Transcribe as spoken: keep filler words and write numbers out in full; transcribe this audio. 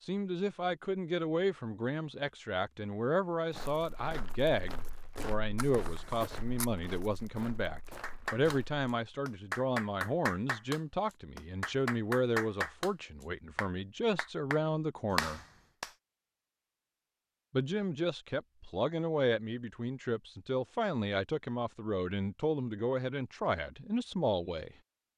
Seemed as if I couldn't get away from Graham's extract, and wherever I saw it, I gagged, for I knew it was costing me money that wasn't coming back. But every time I started to draw on my horns, Jim talked to me and showed me where there was a fortune waiting for me just around the corner. But Jim just kept plugging away at me between trips until finally I took him off the road and told him to go ahead and try it in a small way.